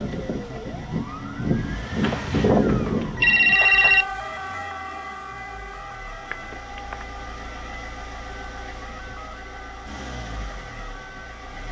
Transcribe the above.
(no speech)